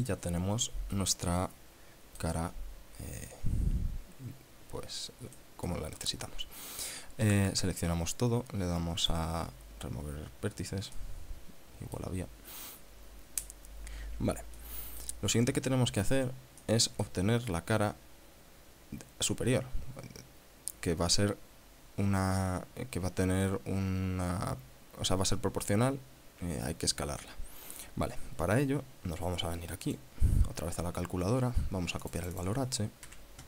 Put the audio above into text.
Ya tenemos nuestra cara pues como la necesitamos. Seleccionamos todo, le damos a remover vértices, igual había. Vale, lo siguiente que tenemos que hacer es obtener la cara superior, que va a ser va a ser proporcional, hay que escalarla. Vale, para ello nos vamos a venir aquí, otra vez a la calculadora, vamos a copiar el valor h,